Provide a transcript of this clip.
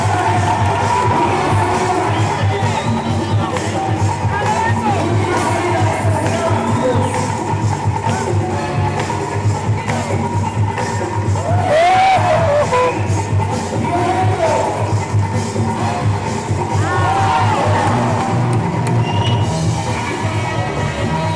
(no speech)